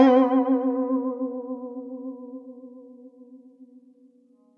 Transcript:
(no speech)